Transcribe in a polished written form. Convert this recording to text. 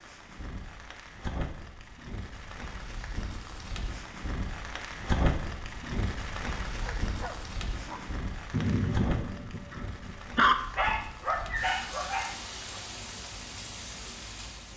(no speech)